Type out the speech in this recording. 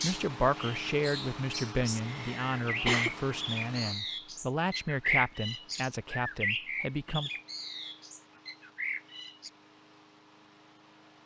Mr. Barker shared with Mr. Benyon the honor of being first man in. The Latchmere captain, as a captain, had become